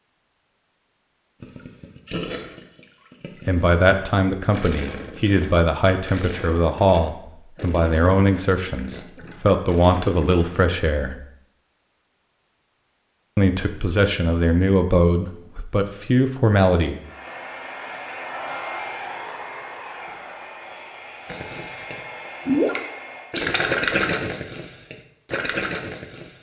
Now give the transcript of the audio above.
And by that time the company, heated by the high temperature of the hall, and by their own exertions, felt the want of a little fresh air. They took possession of their new abode with but few formalities.